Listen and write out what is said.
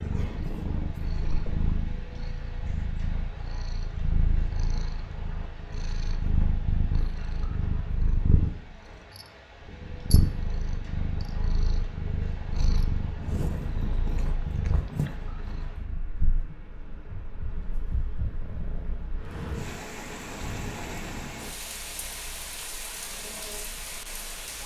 (no speech)